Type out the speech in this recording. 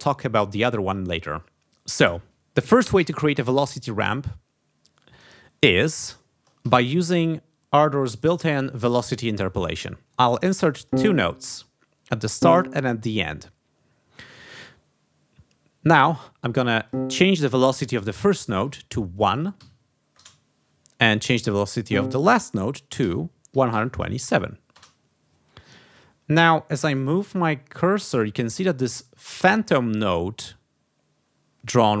talk about the other one later. So the first way to create a velocity ramp is by using Ardour's built-in velocity interpolation. I'll insert 2 nodes at the start and at the end. Now I'm gonna change the velocity of the first node to 1 and change the velocity of the last node to 127. Now, as I move my cursor, you can see that this phantom node drawn